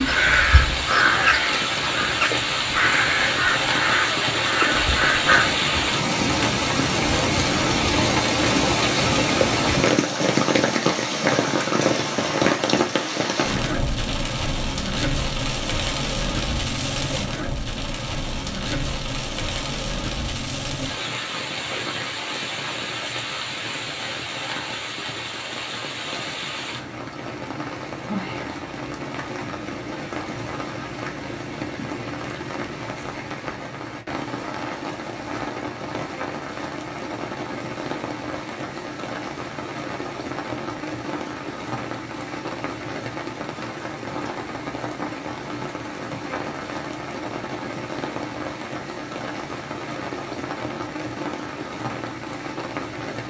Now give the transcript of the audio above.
(no speech)